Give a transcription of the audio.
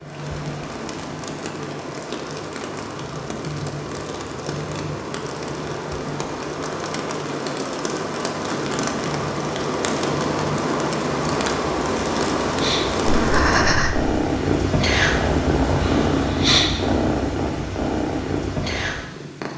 (no speech)